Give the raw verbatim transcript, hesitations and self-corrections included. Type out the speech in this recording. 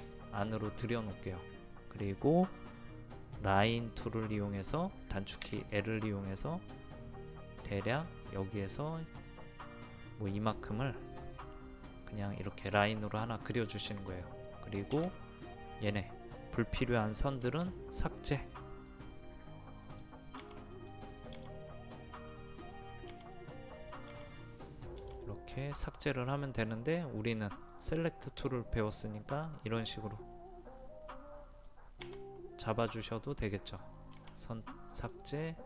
안으로 들여 놓을게요. 그리고 라인 툴을 이용해서 단축키 L을 이용해서 대략 여기에서 뭐 이만큼을 그냥 이렇게 라인으로 하나 그려 주시는 거예요. 그리고 얘네 불필요한 선들은 삭제. 이렇게 삭제를 하면 되는데 우리는 셀렉트 툴을 배웠으니까 이런 식으로 잡아주셔도 되겠죠. 선 삭제,